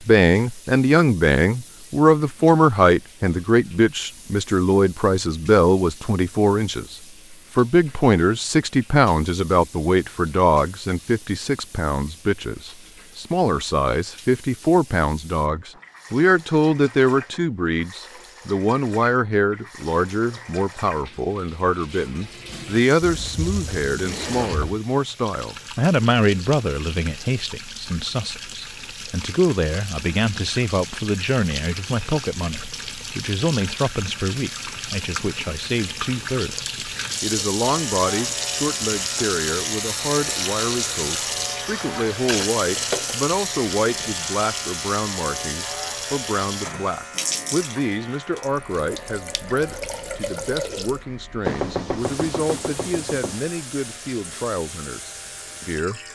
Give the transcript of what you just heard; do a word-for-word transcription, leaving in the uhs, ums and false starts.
Bang and Young Bang were of the former height, and the great bitch Mister Lloyd Price's bell was twenty-four inches. For big pointers, sixty pounds is about the weight for dogs and fifty-six pounds bitches. Smaller size, fifty-four pounds dogs. We are told that there were two breeds, the one wire-haired, larger, more powerful, and harder bitten, the other smooth-haired and smaller with more style. I had a married brother living at Hastings in Sussex, and to go there I began to save up for the journey out of my pocket money, which is only threepence per week, out of which I saved two-thirds. It is a long-bodied, short-legged terrier with a hard, wiry coat, frequently whole white, but also white with black or brown markings, or brown with black. With these, Mister Arkwright has bred to the best working strains, with the result that he has had many good field trial hunters. Here,